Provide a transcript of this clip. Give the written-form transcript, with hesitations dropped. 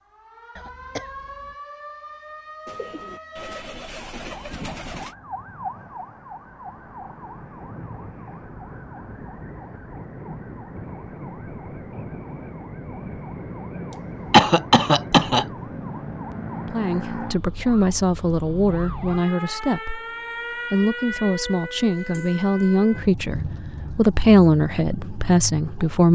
To procure myself a little water when I heard a step, and looking through a small chink I beheld a young creature with a pail on her head passing before